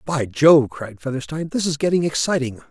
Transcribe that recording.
"By Jove!" cried Featherstone. "This is getting exciting.